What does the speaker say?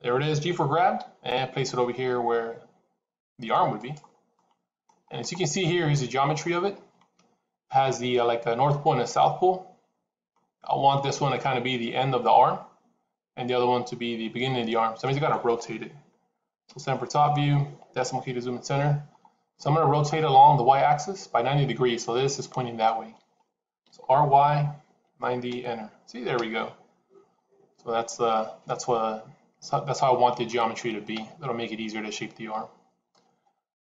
There it is, G4 grabbed, and place it over here where the arm would be. And as you can see here, here's the geometry of it. It has the like a north pole and a south pole. I want this one to kind of be the end of the arm, and the other one to be the beginning of the arm. So that means you gotta rotate it. So set for top view, decimal key to zoom in center. So I'm gonna rotate along the y-axis by 90 degrees. So this is pointing that way. So RY 90, enter. See, there we go. So that's how I want the geometry to be. That'll make it easier to shape the arm.